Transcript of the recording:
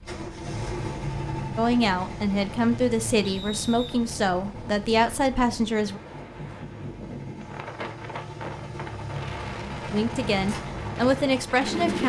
going out and had come through the city were smoking so that the outside passengers winked again, and with an expression of